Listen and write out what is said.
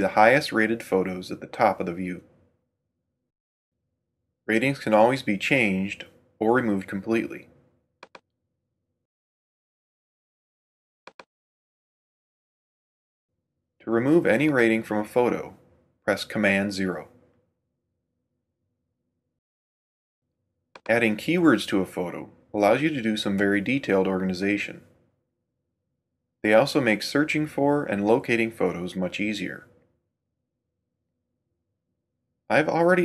The highest rated photos at the top of the view. Ratings can always be changed or removed completely. To remove any rating from a photo, press Command 0. Adding keywords to a photo allows you to do some very detailed organization. They also make searching for and locating photos much easier. I've already